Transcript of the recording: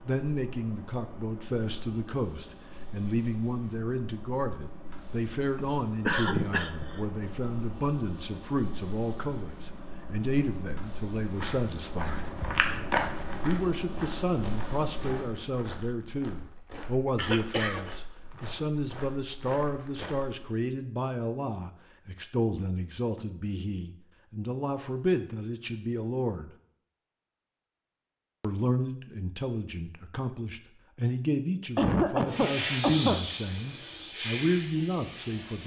Then making the cockboat fast to the coast, and leaving one therein to guard it, they fared on into the island, where they found abundance of fruits of all colors, and ate of them till they were satisfied. We worshipped the sun and prostrate ourselves thereto. O Wazir Faz, the sun is but a star of the stars created by Allah, extolled and exalted be He, and Allah forbid that it should be a lord. Were learned, intelligent, accomplished, and he gave each of them 5,000 dinars, saying, I weary you not save for